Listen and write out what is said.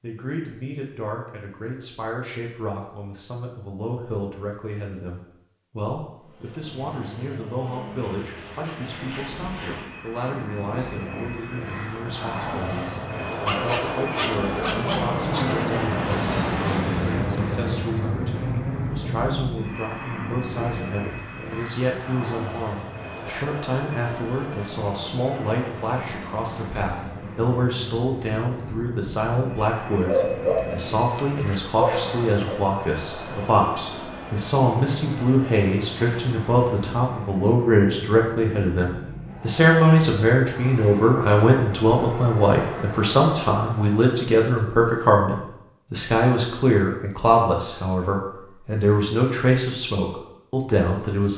They agreed to meet at dark at a great spire-shaped rock on the summit of a low hill directly ahead of them. "Well, if this water is near the Mohawk village, why did these people stop here?" The latter realized that they were leading in new responsibilities, and felt quite sure that Mohawks would be bringing success to his undertaking. His tribesmen were dropping on both sides of him, but as yet he was unharmed. A short time afterward, they saw a small light flash across their path. The Delaware stole down through the silent black woods, as softly and as cautiously as Glaucus, the fox. They saw a misty blue haze drifting above the top of a low ridge directly ahead of them. "The ceremonies of marriage being over, I went and dwelt with my wife, and for some time we lived together in perfect harmony. The sky was clear and cloudless, however, and there was no trace of smoke. Little doubt that it was